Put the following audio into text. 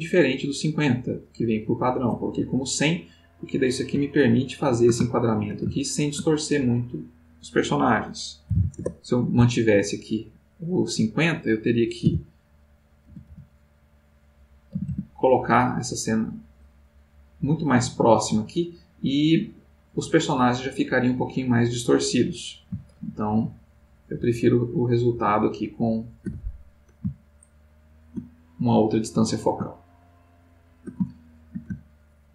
diferente do 50, que vem por padrão. Coloquei como 100, porque daí isso aqui me permite fazer esse enquadramento aqui sem distorcer muito os personagens. Se eu mantivesse aqui o 50, eu teria que colocar essa cena muito mais próxima aqui e os personagens já ficariam um pouquinho mais distorcidos. Então, eu prefiro o resultado aqui com uma outra distância focal.